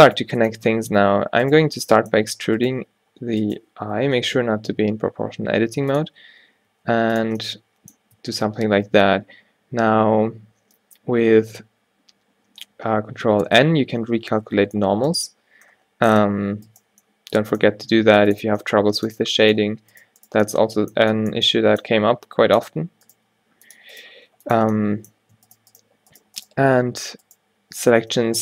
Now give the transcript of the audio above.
start to connect things now. I'm going to start by extruding the eye. Make sure not to be in proportional editing mode, and do something like that. Now with Control N, you can recalculate normals. Don't forget to do that if you have troubles with the shading. That's also an issue that came up quite often. And selections